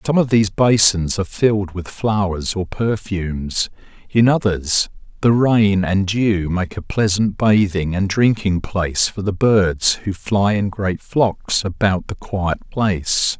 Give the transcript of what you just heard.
Some of these basins are filled with flowers or perfumes. In others, the rain and dew make a pleasant bathing and drinking place for the birds who fly in great flocks about the quiet place.